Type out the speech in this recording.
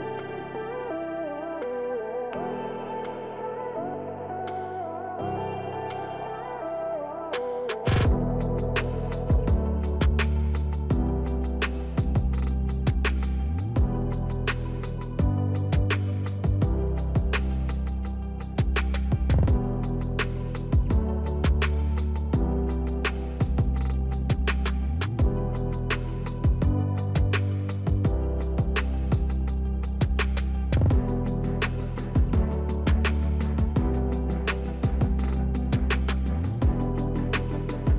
(no speech)